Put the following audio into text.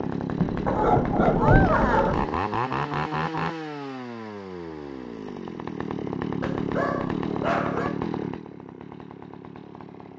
(no speech)